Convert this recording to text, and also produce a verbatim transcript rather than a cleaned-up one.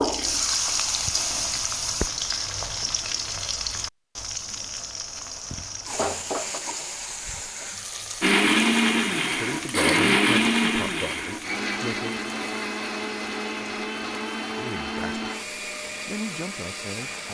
Then he jumped outside.